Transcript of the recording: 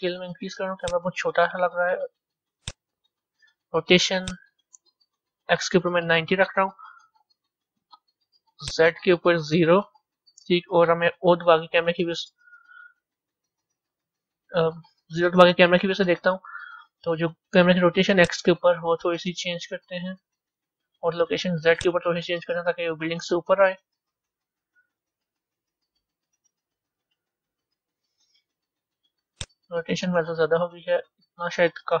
Scale में increase कर रहा हूँ, कैमरा बहुत छोटा सा लग रहा है। रोटेशन एक्स के ऊपर मैं 90 रख रहा हूँ, जेड के ऊपर 0, ठीक। और हमें ओ दबा के कैमरे की भी 0 दबा के कैमरा की वजह से देखता हूँ, तो जो कैमरा की रोटेशन एक्स के ऊपर वो थोड़ी सी चेंज करते हैं और लोकेशन जेड के ऊपर थोड़ी सी चेंज करते हैं ताकि वो बिल्डिंग से ऊपर आए। रोटेशन वैसे ज्यादा हो गई है, इतना शायद काफी